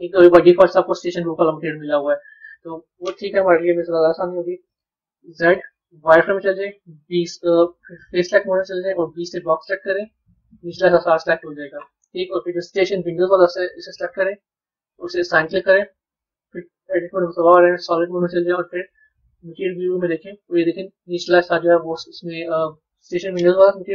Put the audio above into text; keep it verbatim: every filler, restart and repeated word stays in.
कभी by default sub station local update मिला हुआ है, तो वो ठीक है, हमारे लिए में ज्यादा आसानी होगी। जेड वायरफ्रेम में चल जाए, बीस फेस लैक मोड में चल जाए और बीस से बॉक्स सेलेक्ट करें, निचला सा सारा सेलेक्ट हो जाएगा, ठीक। और फिर स्टेशन विंडोज वाला से इसे सेलेक्ट करें, उसे साइन क्लिक करें, फिर एडिट मोड में सॉलिड मोड में चल जाए और फिर मटेरियल व्यू में देखें, तो ये देखें निचला सा जो है वो इसमें स्टेशन विंडोज वाला